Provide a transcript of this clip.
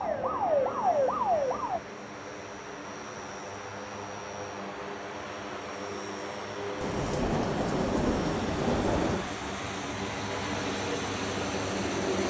(no speech)